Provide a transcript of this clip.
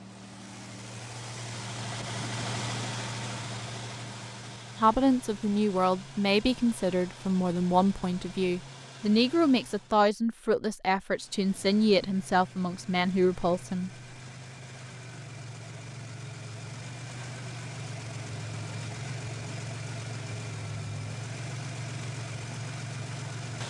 Inhabitants of the New World may be considered from more than one point of view. The Negro makes 1,000 fruitless efforts to insinuate himself amongst men who repulse him.